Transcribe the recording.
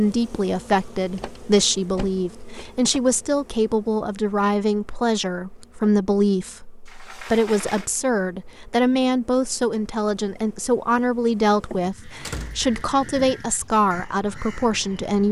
deeply affected. This she believed, and she was still capable of deriving pleasure from the belief. But it was absurd that a man both so intelligent and so honorably dealt with should cultivate a scar out of proportion to any